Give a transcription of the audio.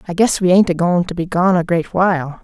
I guess we ain't a-goin' to be gone a great while.